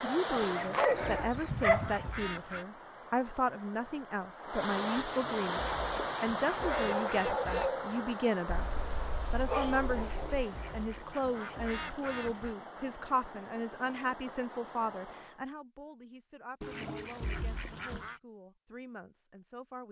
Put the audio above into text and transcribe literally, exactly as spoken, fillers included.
Can you believe it, that ever since that scene with her, I've thought of nothing else but my youthful dreams, and just as though you guessed that, you begin about it. Let us remember his face, and his clothes, and his poor little boots, his coffin, and his unhappy sinful father, and how boldly he stood up for him alone against the whole school. Three months, and so far